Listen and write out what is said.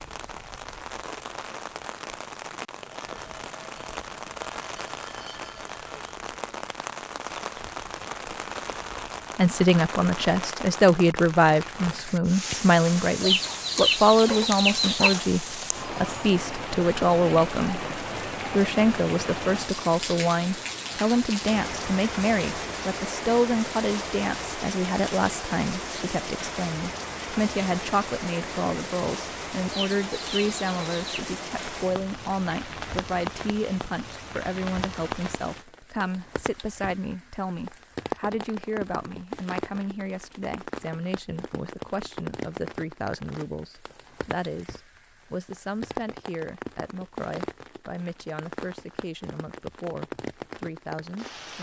and sitting up on the chest, as though he had revived from a swoon, smiling brightly. What followed was almost an orgy, a feast to which all were welcome. Grushenka was the first to call for wine. "Tell them to dance, to make merry. Let the stove and cottage dance, as we had it last time," she kept exclaiming. Mitya had chocolate made for all the girls, and ordered that 3 samovars should be kept boiling all night, to provide tea and punch for everyone to help himself. "Come, sit beside me. Tell me, how did you hear about me and my coming here yesterday?" Examination was the question of the 3,000 rubles. That is, was the sum spent here at Mokroe by Mitya on the first occasion a month before 3,000